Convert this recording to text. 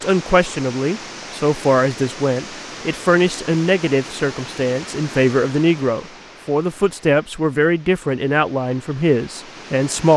Unquestionably, so far as this went, it furnished a negative circumstance in favor of the Negro, for the footsteps were very different in outline from his, and small.